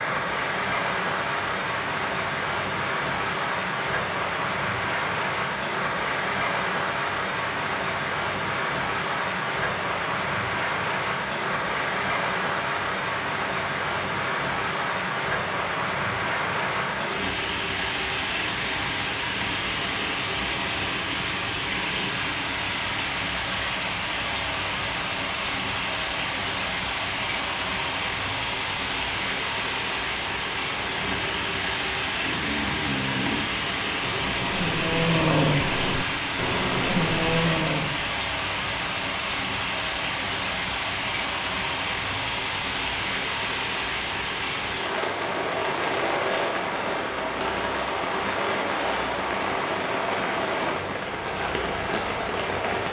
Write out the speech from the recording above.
(no speech)